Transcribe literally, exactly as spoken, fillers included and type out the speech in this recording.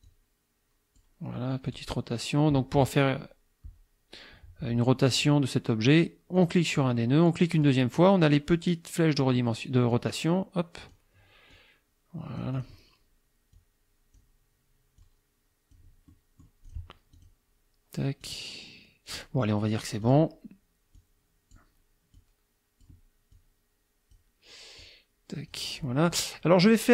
Voilà, petite rotation. Donc pour faire une rotation de cet objet, on clique sur un des nœuds, on clique une deuxième fois, on a les petites flèches de, redimension, de rotation, hop, voilà. Tac. Bon allez, on va dire que c'est bon. Tac, voilà. Alors je vais faire